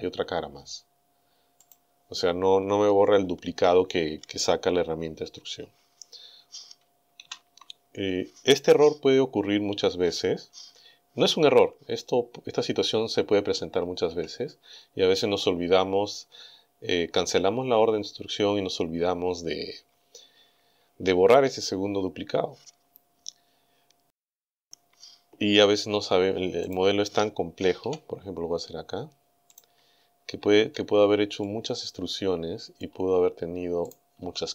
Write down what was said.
hay otra cara más. O sea, no me borra el duplicado que saca la herramienta de extrusión. Este error puede ocurrir muchas veces. No es un error, esta situación se puede presentar muchas veces y a veces nos olvidamos, cancelamos la orden de instrucción y nos olvidamos de borrar ese segundo duplicado. Y a veces no sabe, el modelo es tan complejo, por ejemplo lo voy a hacer acá, que puedo haber hecho muchas extrusiones y puedo haber tenido muchas